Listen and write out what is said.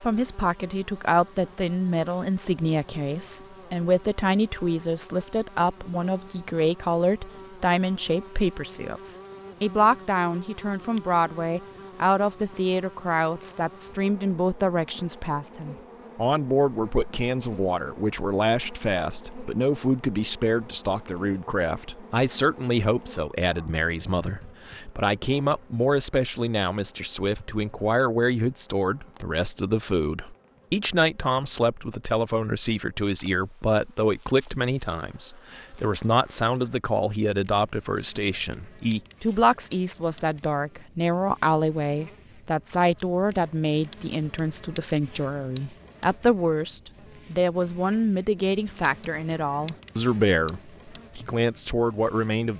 From his pocket he took out the thin metal insignia case, and with the tiny tweezers lifted up one of the gray-colored, diamond-shaped paper seals. A block down he turned from Broadway, out of the theater crowds that streamed in both directions past him. On board were put cans of water, which were lashed fast, but no food could be spared to stock the rude craft. "I certainly hope so," added Mary's mother. "But I came up more especially now, Mr. Swift, to inquire where you had stored the rest of the food." Each night Tom slept with the telephone receiver to his ear, but, though it clicked many times, there was not sound of the call he had adopted for his station. 2 blocks east was that dark, narrow alleyway, that side door that made the entrance to the sanctuary. At the worst, there was one mitigating factor in it all. Bear. He glanced toward what remained of